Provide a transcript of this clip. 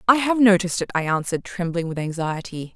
I have noticed it, I answered, trembling with anxiety.